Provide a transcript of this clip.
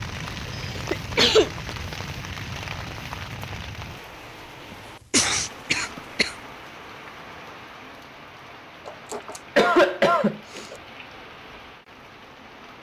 (no speech)